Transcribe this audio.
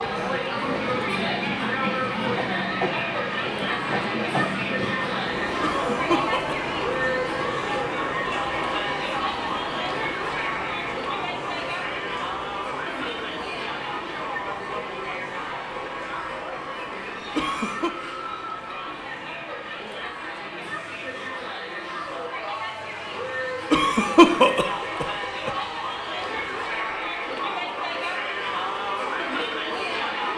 (no speech)